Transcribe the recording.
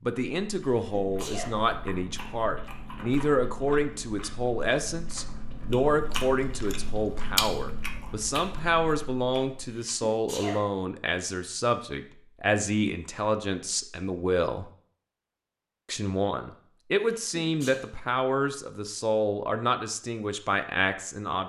But the integral whole is not in each part, neither according to its whole essence, nor according to its whole power. But some powers belong to the soul alone as their subject, as the intelligence and the will. Section 1. It would seem that the powers of the soul are not distinguished by acts and objects